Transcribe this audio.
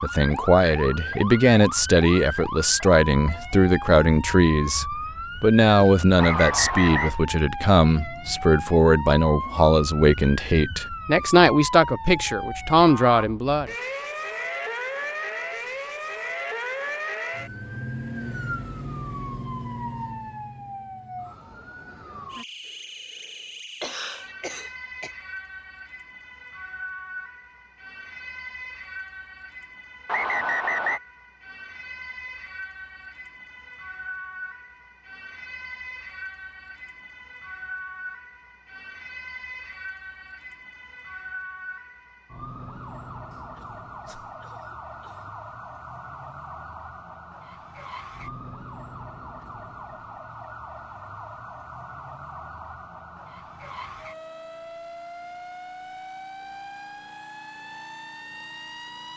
The thing quieted. It began its steady, effortless striding through the crowding trees, but now with none of that speed with which it had come, spurred forward by Norhala's awakened hate. Next night we stuck a picture, which Tom drawed in blood.